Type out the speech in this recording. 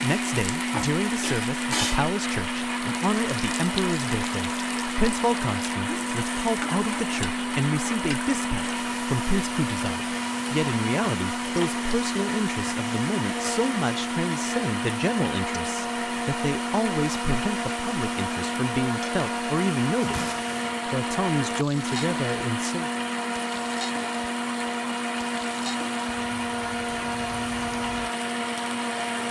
Next day, during the service at the palace church in honor of the Emperor's birthday, Prince Volkonsky was called out of the church and received a dispatch from Prince Kutuzov. Yet in reality, those personal interests of the moment so much transcend the general interests that they always prevent the public interest from being felt or even noticed. Their tongues join together in sync.